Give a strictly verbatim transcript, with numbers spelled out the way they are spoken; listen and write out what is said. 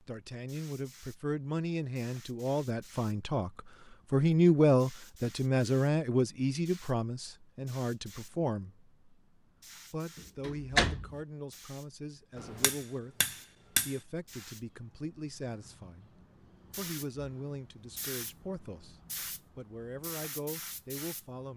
D'Artagnan would have preferred money in hand to all that fine talk, for he knew well that to Mazarin it was easy to promise and hard to perform. But though he held the cardinal's promises as of little worth, he affected to be completely satisfied, for he was unwilling to discourage Porthos. But wherever I go, they will follow me.